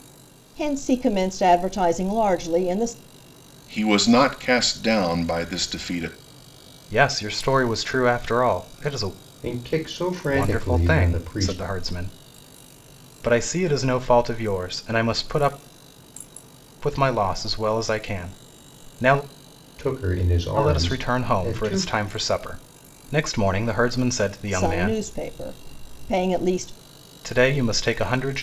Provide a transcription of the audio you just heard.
Hence he commenced advertising largely in the... He was not cast down by this defeat. Yes, your story was true after all. It is a wonderful thing, said the herdsman. But I see it is no fault of yours, and I must put up with my loss as well as I can. Now let us return home, for it is time for supper. Next morning the herdsman said to the young man, newspaper, paying at least... Today you must take 100